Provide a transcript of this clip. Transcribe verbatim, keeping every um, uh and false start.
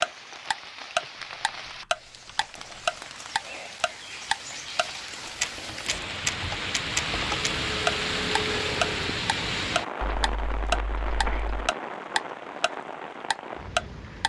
(no speech)